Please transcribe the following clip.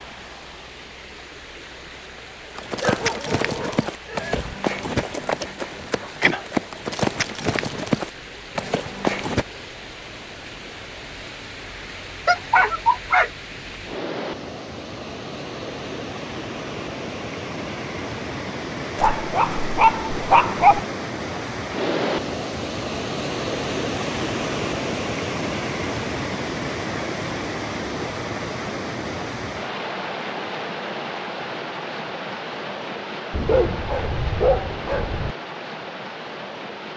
(no speech)